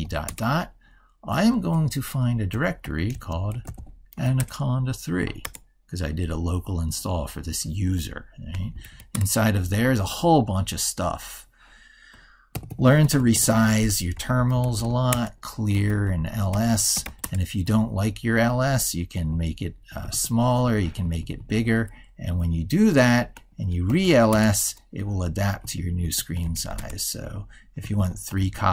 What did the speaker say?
I am going to find a directory called Anaconda 3 because I did a local install for this user. Right? Inside of there is a whole bunch of stuff. Learn to resize your terminals a lot, clear and ls. And if you don't like your ls, you can make it smaller, you can make it bigger. And when you do that and you re-ls, it will adapt to your new screen size. So if you want 3 copies,